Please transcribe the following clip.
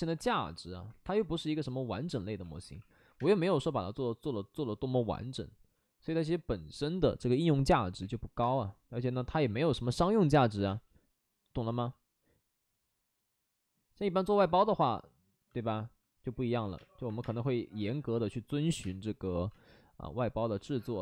的价值啊，它又不是一个什么完整类的模型，我又没有说把它做了多么完整，所以它其实本身的这个应用价值就不高啊，而且呢，它也没有什么商用价值啊，懂了吗？像一般做外包的话，对吧？就不一样了，就我们可能会严格的去遵循这个外包的制作。